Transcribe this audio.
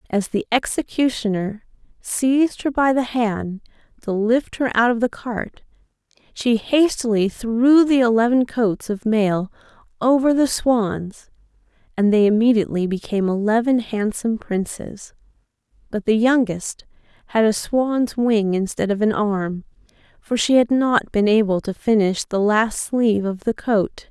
As the executioner seized her by the hand to lift her out of the cart, she hastily threw the 11 coats of mail over the swans, and they immediately became 11 handsome princes. But the youngest had a swan's wing instead of an arm, for she had not been able to finish the last sleeve of the coat.